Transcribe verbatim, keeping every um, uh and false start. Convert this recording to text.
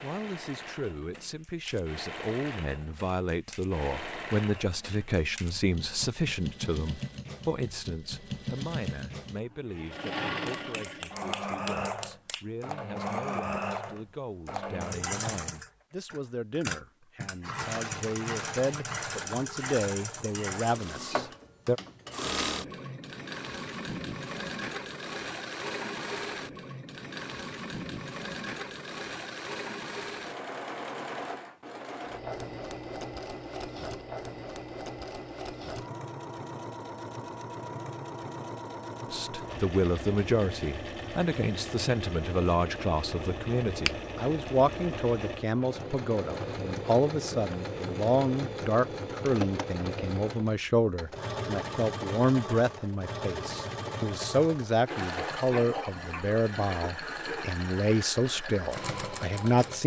While this is true, it simply shows that all men violate the law when the justification seems sufficient to them. For instance, a miner may believe that the corporation for which he works really has no right to the gold down in the mine. This was their dinner, and as they were fed but once a day, they were ravenous. The the will of the majority, and against the sentiment of a large class of the community. I was walking toward the Camel's Pagoda when all of a sudden a long, dark, curling thing came over my shoulder, and I felt warm breath in my face. It was so exactly the color of the bare bough, and lay so still. I have not seen